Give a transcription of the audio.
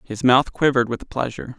His mouth quivered with pleasure.